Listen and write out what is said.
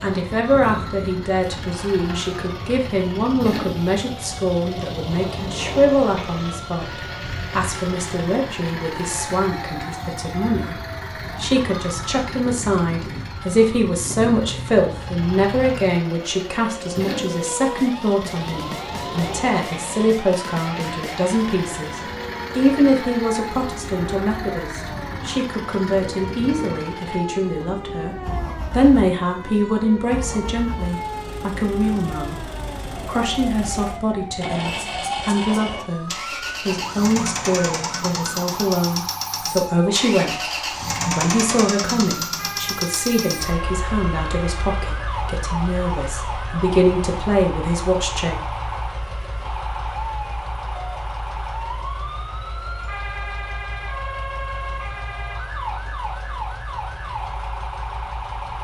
and if ever after he dared to presume, she could give him one look of measured scorn that would make him shrivel up on the spot. As for Mr. Redruth with his swank and his bitter manner, she could just chuck him aside, as if he was so much filth, and never again would she cast as much as a second thought on him, and tear his silly postcard into a dozen pieces. Even if he was a Protestant or Methodist, she could convert him easily if he truly loved her. Then mayhap he would embrace her gently, like a real man, crushing her soft body to him, and love her, his only spoil for herself alone. So over she went, and when he saw her coming, she could see him take his hand out of his pocket, getting nervous, and beginning to play with his watch chain.